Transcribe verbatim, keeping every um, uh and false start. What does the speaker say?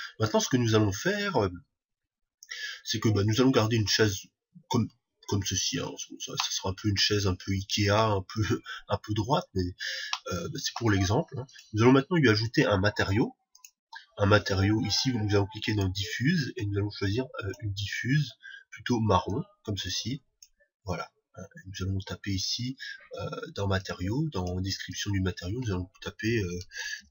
Maintenant, ce que nous allons faire, c'est que bah, nous allons garder une chaise comme comme ceci. Hein. Ça, ça sera un peu une chaise un peu Ikea, un peu un peu droite, mais euh, bah, c'est pour l'exemple. Hein. Nous allons maintenant lui ajouter un matériau. Un matériau ici, nous allons cliquer dans diffuse et nous allons choisir euh, une diffuse plutôt marron, comme ceci. Voilà. Nous allons taper ici euh, dans matériaux, dans description du matériau, nous allons taper euh,